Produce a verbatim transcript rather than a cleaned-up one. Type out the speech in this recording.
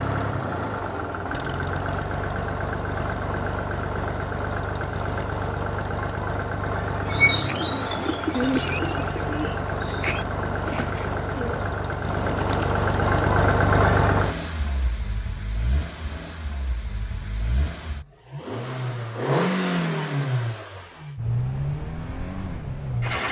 (no speech)